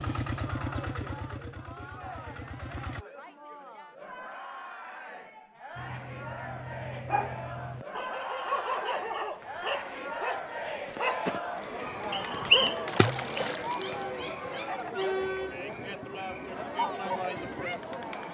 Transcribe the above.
(no speech)